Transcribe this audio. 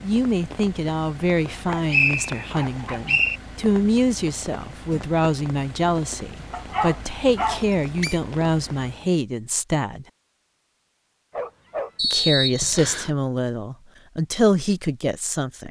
You may think it all very fine, Mr. Huntingdon, to amuse yourself with rousing my jealousy, but take care you don't rouse my hate instead. Carrie assisted him a little, until he could get something.